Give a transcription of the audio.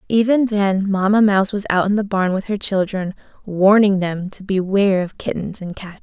Even then, Mama Mouse was out in the barn with her children, warning them to beware of kittens and cats.